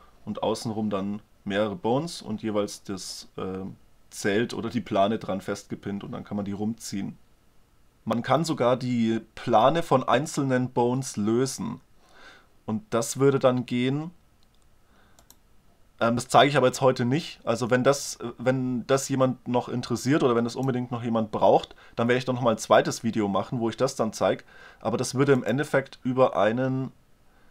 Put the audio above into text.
und außenrum dann mehrere Bones und jeweils das Zelt oder die Plane dran festgepinnt und dann kann man die rumziehen. Man kann sogar die Plane von einzelnen Bones lösen und das würde dann gehen. Das zeige ich aber jetzt heute nicht. Also wenn das jemand noch interessiert oder wenn das unbedingt noch jemand braucht, dann werde ich dann nochmal ein zweites Video machen, wo ich das dann zeige. Aber das würde im Endeffekt über einen